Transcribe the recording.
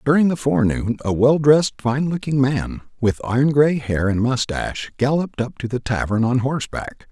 During the forenoon, a well-dressed, fine-looking man with iron-gray hair and mustache galloped up to the tavern on horseback.